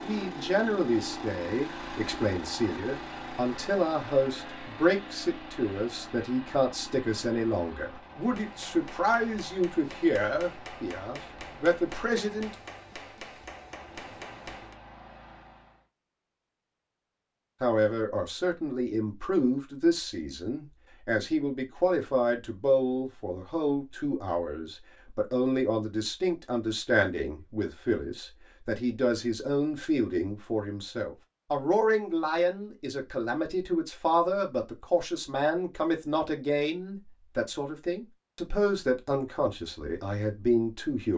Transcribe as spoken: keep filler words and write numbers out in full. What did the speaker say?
We generally stay, explained Celia, until our host breaks it to us that he can't stick us any longer. Would it surprise you to hear, he asked, that the President... however, are certainly improved this season, as he will be qualified to bowl for the whole two hours, but only on the distinct understanding, with Phyllis, that he does his own fielding for himself. A roaring lion is a calamity to its father, but the cautious man cometh not again, that sort of thing. Suppose that unconsciously I had been too humorous.